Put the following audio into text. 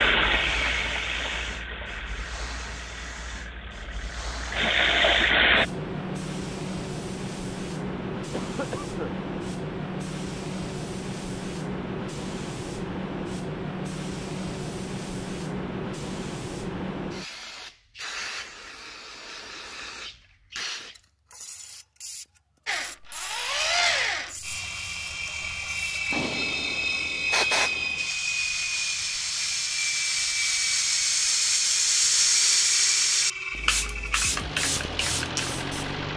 (no speech)